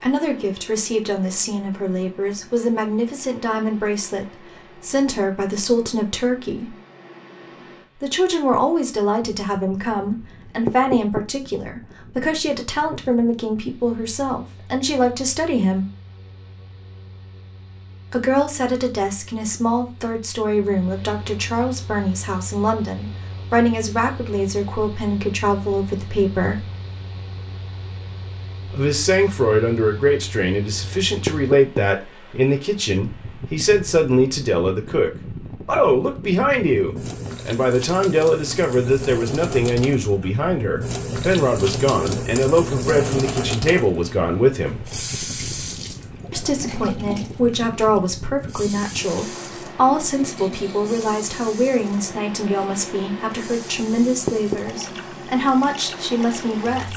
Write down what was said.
Another gift received on this scene of her labors was a magnificent diamond bracelet sent her by the Sultan of Turkey. The children were always delighted to have him come, and Fanny in particular, because she had a talent for mimicking people herself, and she liked to study him. A girl sat at a desk in a small third-story room of Dr. Charles Burney's house in London, writing as rapidly as her quill pen could travel over the paper. Of his sang-froid under a great strain, it is sufficient to relate that, in the kitchen, he said suddenly to Della the cook, "Oh, look behind you!" And by the time Della discovered that there was nothing unusual behind her, Penrod was gone, and a loaf of bread from the kitchen table was gone with him. This disappointment, which after all was perfectly natural, all sensible people realized how weary Miss Nightingale must be after her tremendous labors, and how much she must need rest.